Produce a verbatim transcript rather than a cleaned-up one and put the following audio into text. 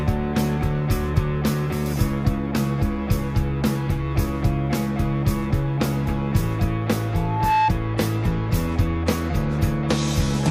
(no speech)